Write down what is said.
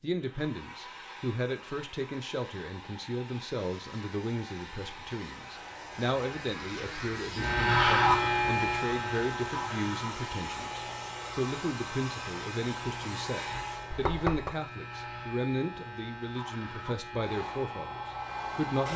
The Independents, who had at first taken shelter and concealed themselves under the wings of the Presbyterians, now evidently appeared a distinct party, and betrayed very different views and pretensions. So little the principle of any Christian sect, that even the Catholics, the remnant of the religion professed by their forefathers, could not